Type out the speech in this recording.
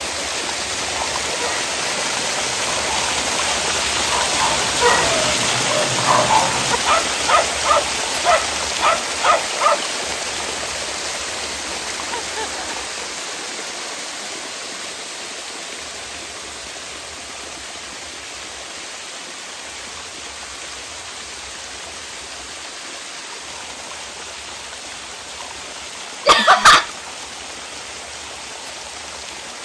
(no speech)